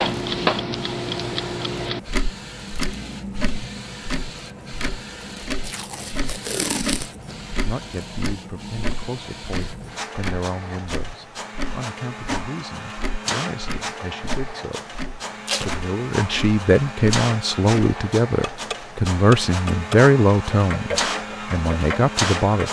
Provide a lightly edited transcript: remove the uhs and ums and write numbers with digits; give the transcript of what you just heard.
Not yet viewed from any closer point than their own windows. Unaccountable reason, wisely as she did so. The miller and she then came on slowly together, conversing in very low tones, and when they got to the bottom,